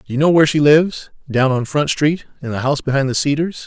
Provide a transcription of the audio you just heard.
You know where she lives? Down on Front Street, in the house behind the cedars?